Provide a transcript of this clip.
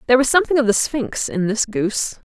There was something of the Sphinx in this goose.